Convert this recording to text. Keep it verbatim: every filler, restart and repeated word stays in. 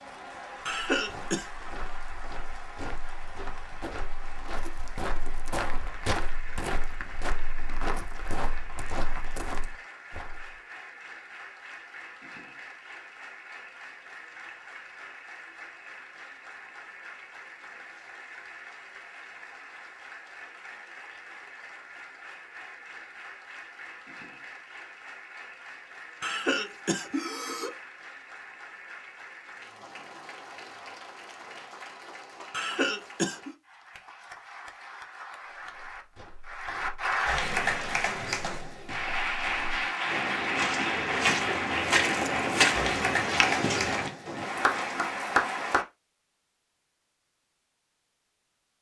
(no speech)